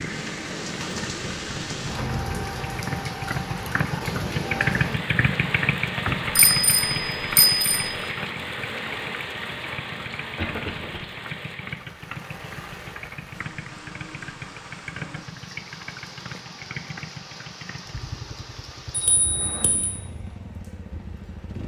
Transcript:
(no speech)